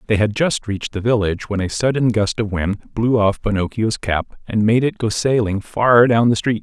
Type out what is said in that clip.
They had just reached the village when a sudden gust of wind blew off Pinocchio's cap and made it go sailing far down the street.